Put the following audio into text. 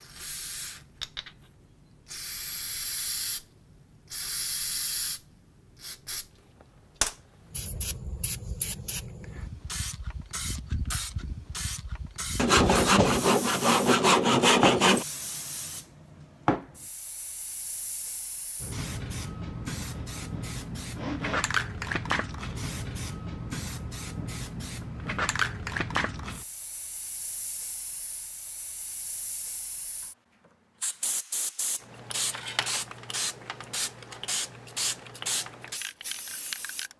(no speech)